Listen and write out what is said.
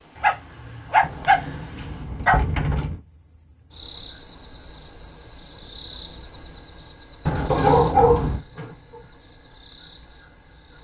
(no speech)